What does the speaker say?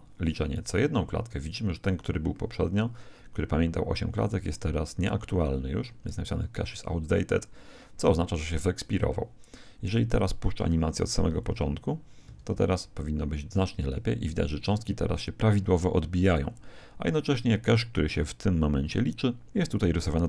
liczenie co jedną klatkę, widzimy, że ten, który był poprzednio, który pamiętał 8 klatek, jest teraz nieaktualny już, jest napisane cache is outdated, co oznacza, że się wyekspirował. Jeżeli teraz puszczę animację od samego początku, to teraz powinno być znacznie lepiej i widać, że cząstki teraz się prawidłowo odbijają, a jednocześnie cache, który się w tym momencie liczy, jest tutaj rysowany